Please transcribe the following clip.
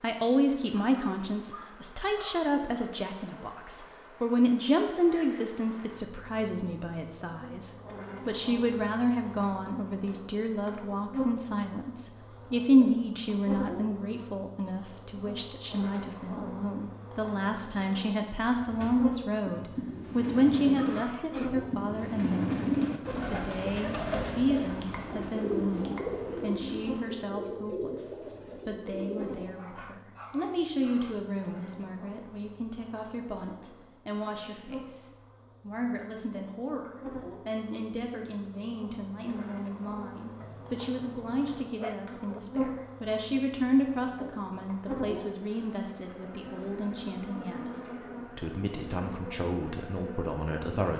I always keep my conscience as tight shut up as a jack-in-a-box, for when it jumps into existence, it surprises me by its size. But she would rather have gone over these dear-loved walks in silence, if indeed she were not ungrateful enough to wish that she might have been alone. The last time she had passed along this road was when she had left it with her father and mother. The day, the season had been gloomy, and she herself hopeless, but they were there with her. Let me show you to a room, Miss Margaret, where you can take off your bonnet and wash your face. Margaret listened in horror, and endeavored in vain to enlighten the woman's mind, but she was obliged to give it up in despair. But as she returned across the common, the place was reinvested with the old enchanting atmosphere. To admit its uncontrolled and all predominant authority